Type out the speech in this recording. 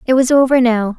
It was over now.